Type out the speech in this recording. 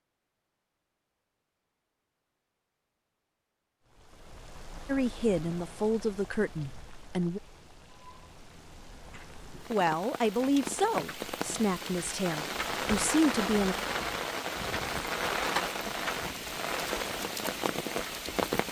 Harry hid in the folds of the curtain and... Well, I believe so, snapped Miss Terry, who seemed to be in a...